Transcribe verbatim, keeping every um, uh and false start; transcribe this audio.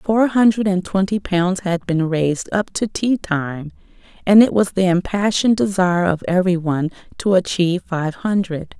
four hundred twenty pounds had been raised up to tea time, and it was the impassioned desire of everyone to achieve five hundred.